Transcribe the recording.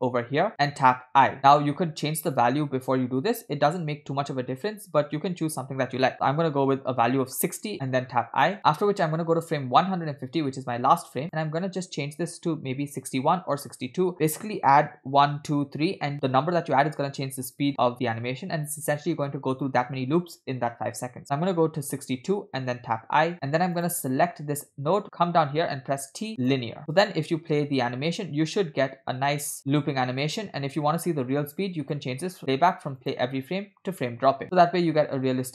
over here and tap I. Now you could change the value before you do this. It doesn't make too much of a difference, but you can choose something that you like. I'm going to go with a value of 60 and then tap I, after which I'm going to go to frame 150, which is my last frame, and I'm going to just change this to maybe 61 or 62. Basically add 1, 2, 3, and the number that you add is going to change the speed of the animation, and it's essentially going to go through that many loops in that 5 seconds. So I'm going to go to 62 and then tap I, and then I'm going to select this node, come down here and press T linear. So then if you play the animation, you should get a nice looping animation, and if you want to see the real speed, you can change this playback from play every frame to frame dropping. So that way you get a realistic